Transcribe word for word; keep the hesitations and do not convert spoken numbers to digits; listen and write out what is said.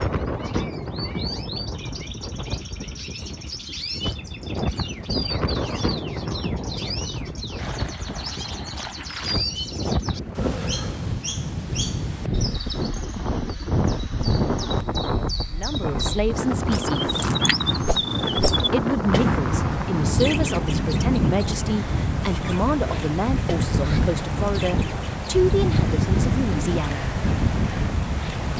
Number of slaves and species. Edward Nichols, in the service of His Britannic Majesty and commander of the land forces on the coast of Florida, to the inhabitants of Louisiana.